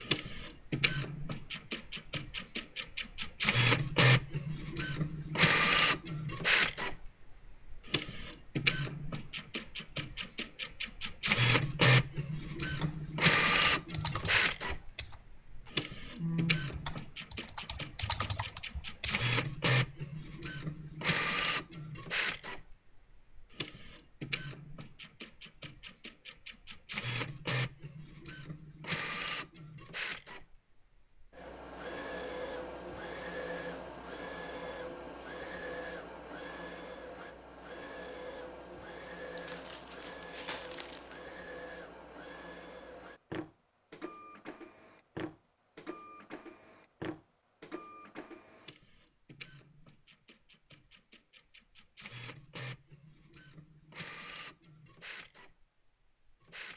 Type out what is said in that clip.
(no speech)